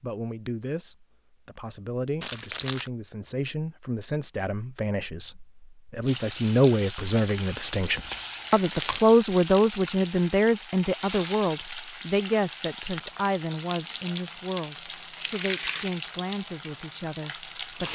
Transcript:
But when we do this, the possibility of distinguishing the sensation from the sense datum vanishes. At least I see no way of preserving the distinction. Now that the clothes were those which had been theirs in the other world, they guessed that Prince Ivan was in this world, so they exchanged glances with each other, but